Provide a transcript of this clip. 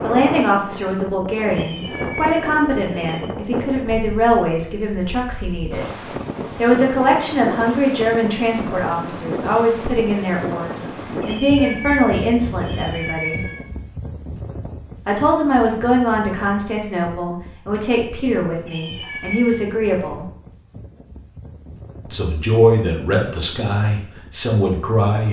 The landing officer was a Bulgarian, quite a competent man if he could have made the railways give him the trucks he needed. There was a collection of hungry German transport officers always putting in their oars and being infernally insolent to everybody. I told him I was going on to Constantinople and would take Peter with me, and he was agreeable. Some joy that rent the sky, some would cry.